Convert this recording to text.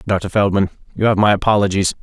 Dr. Feldman, you have my apologies.